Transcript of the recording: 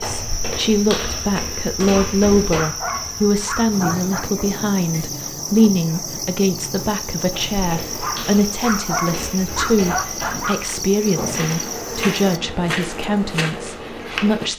She looked back at Lord Loughborough, who was standing a little behind, leaning against the back of a chair, an attentive listener too, experiencing, to judge by his countenance, much